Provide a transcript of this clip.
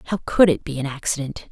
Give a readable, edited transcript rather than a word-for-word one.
How could it be an accident?